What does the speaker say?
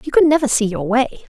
You could never see your way.